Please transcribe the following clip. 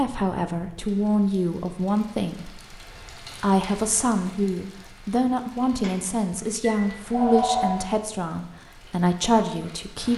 I have, however, to warn you of one thing. I have a son who, though not wanting in sense, is young, foolish, and headstrong, and I charge you to keep